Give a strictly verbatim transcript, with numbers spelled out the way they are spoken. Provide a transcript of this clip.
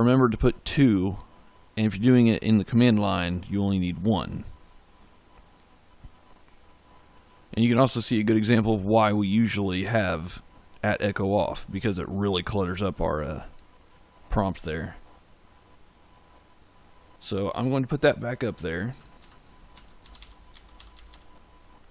remember to put two, and if you're doing it in the command line, you only need one. And you can also see a good example of why we usually have at echo off, because it really clutters up our uh, prompt there. So I'm going to put that back up there.